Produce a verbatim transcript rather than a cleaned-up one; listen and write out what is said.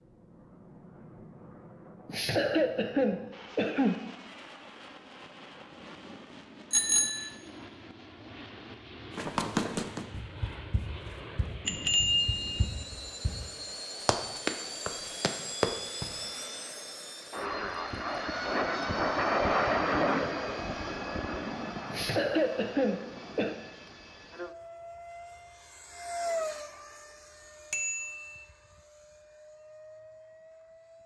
(no speech)